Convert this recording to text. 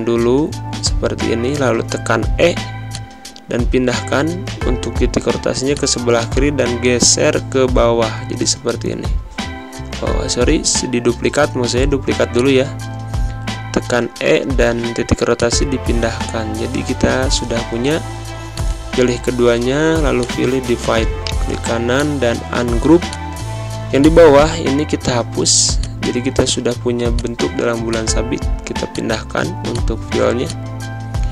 dulu seperti ini, lalu tekan E dan pindahkan untuk titik rotasinya ke sebelah kiri dan geser ke bawah jadi seperti ini. Oh sorry, diduplikat, mau saya duplikat dulu ya. Tekan E dan titik rotasi dipindahkan. Jadi kita sudah punya. Pilih keduanya, lalu pilih divide, klik kanan dan ungroup. Yang di bawah ini kita hapus. Jadi kita sudah punya bentuk dalam bulan sabit. Kita pindahkan untuk filenya.